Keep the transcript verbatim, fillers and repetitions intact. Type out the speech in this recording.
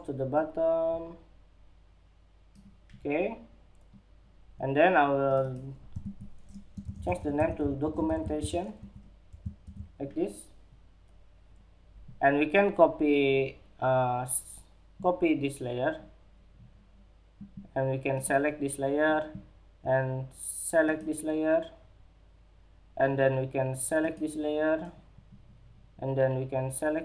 to the bottom. Okay, and then I will change the name to documentation like this, and we can copy uh, copy this layer, and we can select this layer and select this layer, and then we can select this layer, and then we can select